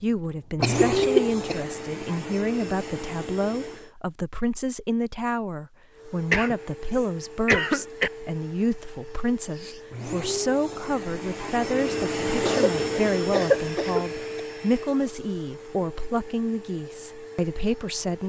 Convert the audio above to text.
You would have been specially interested in hearing about the tableau of the princes in the tower, when one of the pillows burst, and the youthful princes were so covered with feathers that the picture might very well have been called Michaelmas Eve, or Plucking the Geese. The paper said